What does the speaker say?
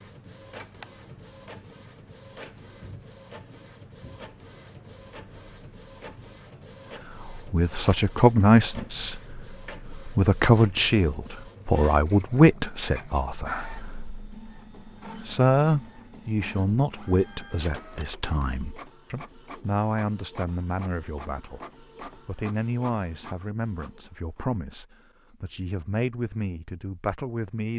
With such a cognizance, with a covered shield, for I would wit, said Arthur. Sir, ye shall not wit as at this time. Now I understand the manner of your battle, but in any wise have remembrance of your promise that ye have made with me to do battle with me